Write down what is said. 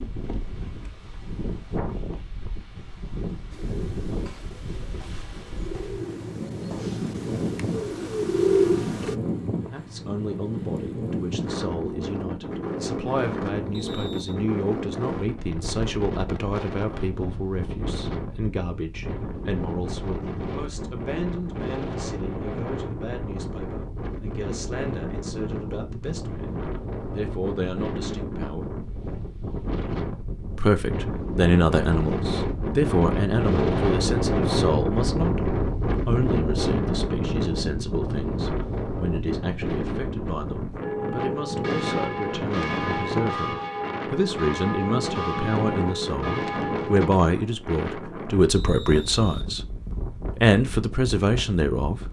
Acts only on the body to which the soul is united. The supply of bad newspapers in New York does not meet the insatiable appetite of our people for refuse, and garbage, and moral swilling. The most abandoned man of the city will go to the bad newspaper and get a slander inserted about the best man. Therefore, they are not distinct power. Perfect than in other animals. Therefore, an animal with a sensitive soul must not only receive the species of sensible things when it is actually affected by them, but it must also retain and preserve them. For this reason, it must have a power in the soul whereby it is brought to its appropriate size, and for the preservation thereof,